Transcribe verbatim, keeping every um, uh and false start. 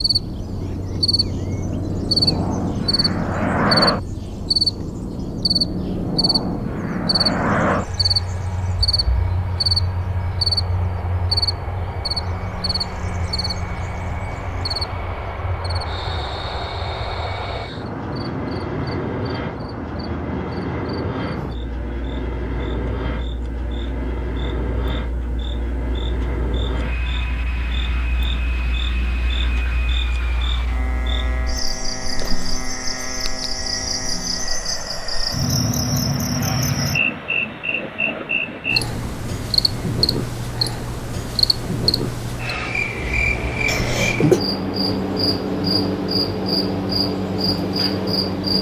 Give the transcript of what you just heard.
(no speech)